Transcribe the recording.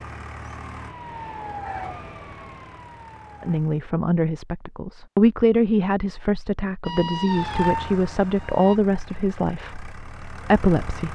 from under his spectacles. A week later he had his first attack of the disease to which he was subject all the rest of his life: epilepsy.